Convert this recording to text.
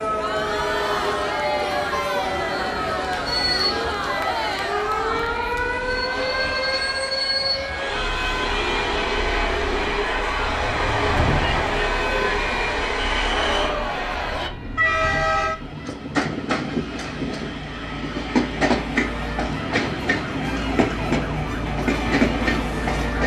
(no speech)